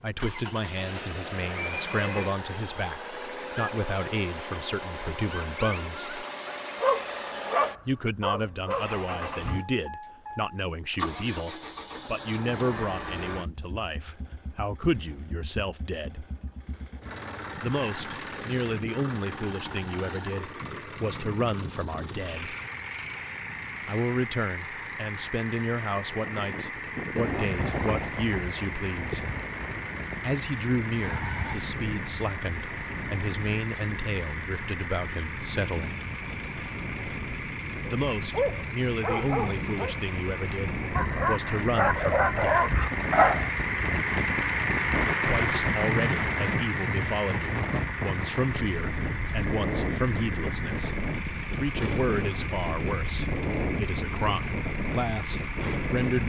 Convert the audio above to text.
I twisted my hands in his mane and scrambled onto his back, not without aid from certain protuberant bones. You could not have done otherwise than you did, not knowing she was evil. But you never brought anyone to life. How could you, yourself dead? The most, nearly the only foolish thing you ever did, was to run from our dead. I will return, and spend in your house what nights, what days, what years you please. As he drew near, his speed slackened, and his mane and tail drifted about him, settling. The most, nearly the only foolish thing you ever did, was to run from our dead. Twice already has evil befallen you, once from fear, and once from heedlessness. Breach of word is far worse. It is a crime. Lass, rendered